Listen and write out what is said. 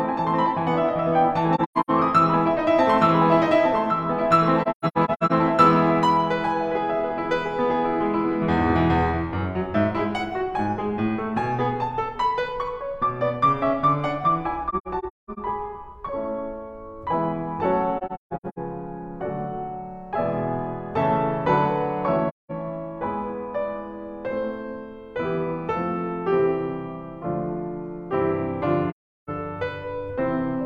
(no speech)